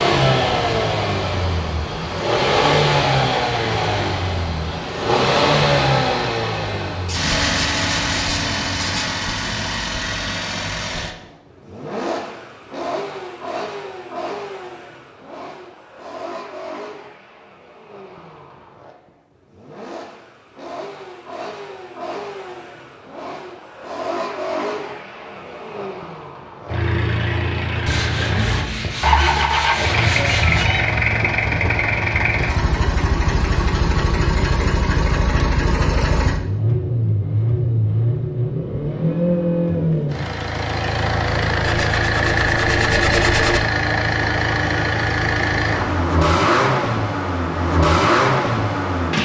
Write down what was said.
(no speech)